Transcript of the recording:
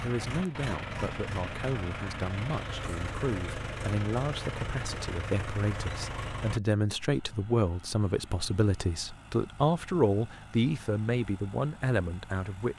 There is no doubt but that Marconi has done much to improve and enlarge the capacity of the apparatus, and to demonstrate to the world some of its possibilities. That after all, the ether may be the one element out of which